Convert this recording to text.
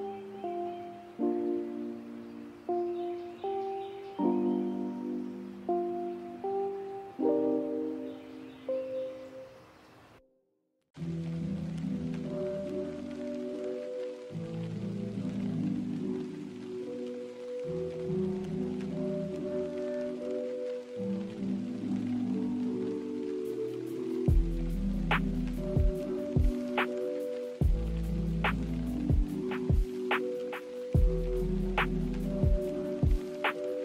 (no speech)